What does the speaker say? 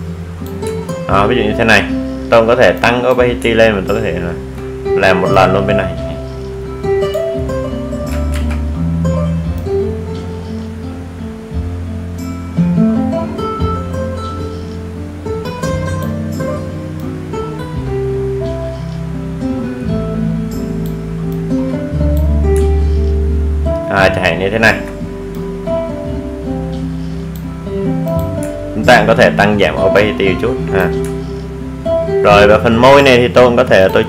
Đó, ví dụ như thế này, tôi có thể tăng opacity lên và tôi có thể là làm một lần luôn bên này. Chẳng hạn như thế này, chúng ta cũng có thể tăng giảm opacity một chút. Rồi vào phần môi này thì tôi cũng có thể tôi